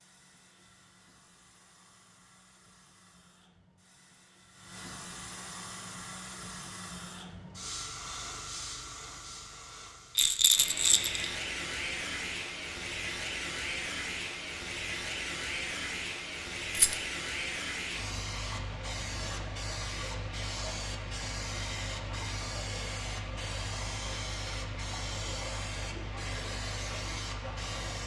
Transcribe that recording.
(no speech)